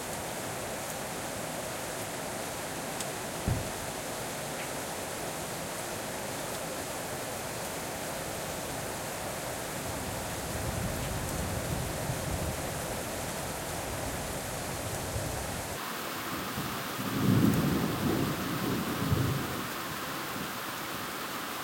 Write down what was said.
(no speech)